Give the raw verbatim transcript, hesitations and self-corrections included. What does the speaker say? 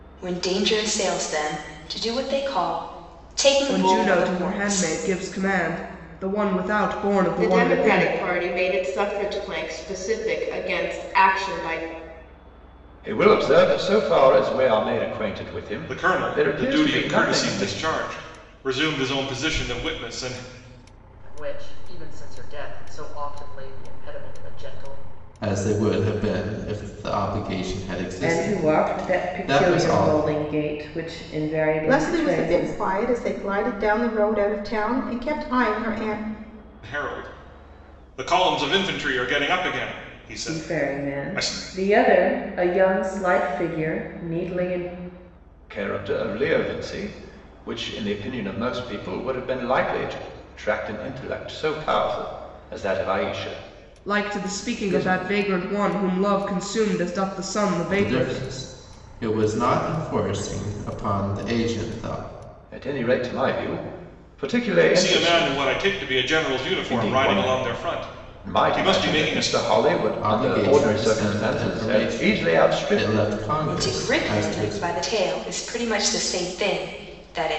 When danger assails them, to do what they call taking when bull Juno to her handmaid gives command, the one without born of the, the one within. The Democratic Party made its suffrage plank specific against action by... He will observe that so far as we are made acquainted with him, the Colonel, the duty of courtesy discharged, resumed his own position of witness and... which, even since her death, so often laid the impediment of a gentle... as they would have been if the obligation had existed. And who walked that peculiar rolling gait, which invariably... Leslie was a bit quiet as they glided down the road out of town and kept eyeing her aunt. Harold, the columns of infantry are getting up again, he said. Ferryman. The other, a young, slight figure, neatly in... character of Leo Vinci, which, in the opinion of most people, would have been likely to attract an intellect so powerful as that of Aisha. Like to the speaking of that vagrant one whom love consumed as doth the sun the vapors. It was not enforcing upon the agent, though. At any rate, to my view, particularly... I see a man in what I take to be a general's uniform Indeed, riding along their front. Might he must be making Mister Holly would, under ordinary circumstances, have easily outstripped him. To grip him by the tail is pretty much the same thing. That